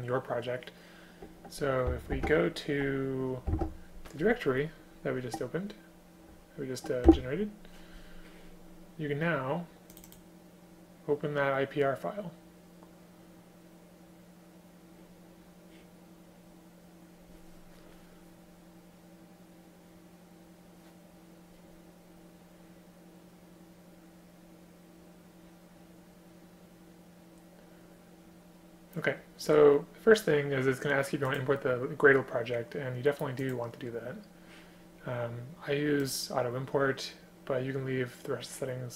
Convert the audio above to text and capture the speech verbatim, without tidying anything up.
your project. So if we go to the directory that we just opened, that we just uh, generated, you can now open that I P R file. Okay, so the first thing is it's going to ask you if you want to import the Gradle project, and you definitely do want to do that. Um, I use auto import, but you can leave the rest of the settings